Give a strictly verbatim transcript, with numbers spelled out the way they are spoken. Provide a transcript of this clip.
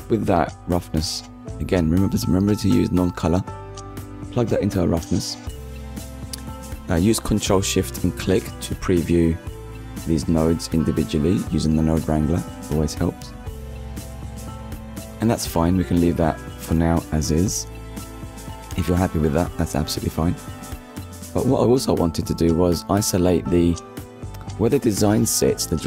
with that roughness. Again, remember, remember to use non-color. Plug that into a roughness. Uh, use Control Shift and click to preview these nodes individually using the Node Wrangler. Always helps. And that's fine. We can leave that for now as is. If you're happy with that, that's absolutely fine. But what I also wanted to do was isolate the where the design sits, the